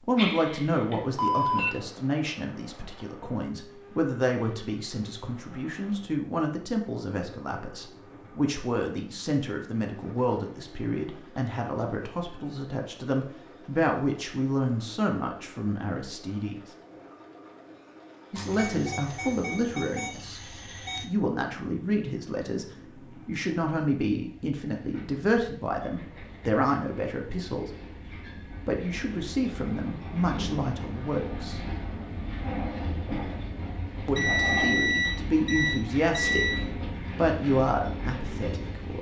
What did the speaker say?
One would like to know what was the ultimate destination of these particular coins, whether they were to be sent as contributions to one of the temples of Aesculapius, which were the centre of the medical world at this period, and had elaborate hospitals attached to them, about which we learn so much from Aristides. His letters are full of literariness. You will naturally read his letters. You should not only be infinitely diverted by them, there are no better epistles, but you should receive from them much lighter works. According to theory, to be enthusiastic, but you are apathetic, or